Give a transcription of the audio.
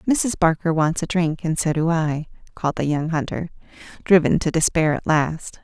"Mrs. Barker wants a drink, and so do I," called the young hunter, driven to despair at last.